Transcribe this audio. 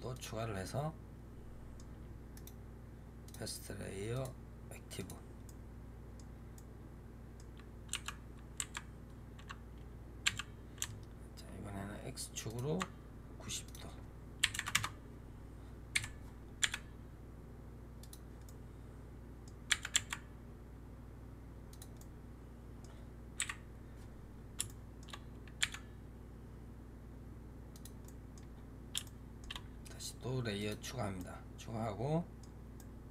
또 추가를 해서 패스트 레이어 액티브 자, 이번에는 X축으로 90도 또 레이어 추가합니다. 추가하고